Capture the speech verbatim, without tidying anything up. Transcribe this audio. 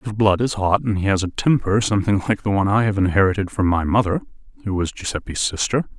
If blood is hot and he has a temper something like the one I have inherited from my mother, who was Giuseppe's sister,